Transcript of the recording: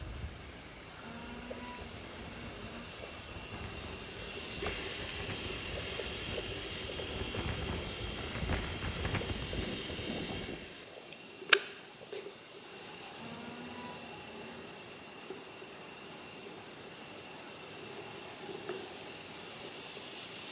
(no speech)